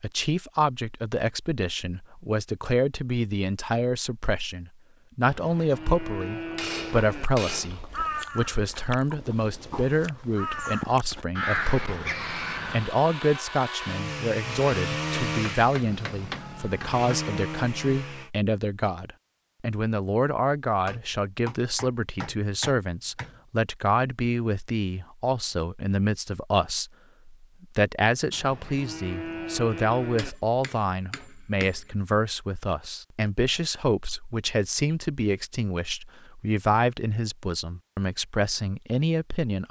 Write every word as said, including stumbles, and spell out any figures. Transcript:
A chief object of the expedition was declared to be the entire suppression, not only of popery, but of prelacy, which was termed the most bitter root and offspring of popery; and all good Scotchmen were exhorted to do valiantly for the cause of their country and of their God. And when the Lord our God shall give this liberty to his servants, let God be with thee also in the midst of us, that as it shall please thee, so thou with all thine mayest converse with us." Ambitious hopes which had seemed to be extinguished revived in his bosom. From expressing any opinion